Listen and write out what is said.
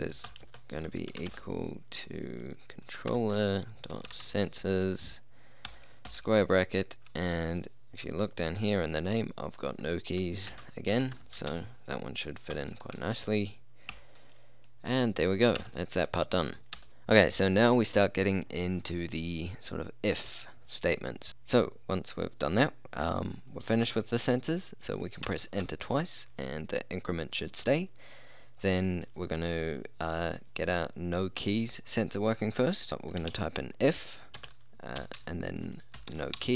is going to be equal to controller.sensors square bracket, and if you look down here in the name, I've got no keys again, so that one should fit in quite nicely. And there we go, that's that part done. Okay, so now we start getting into the sort of if statements. So once we've done that, we're finished with the sensors, so we can press enter twice and the increment should stay. Then we're going to get our no keys sensor working first. We're going to type in if and then no key.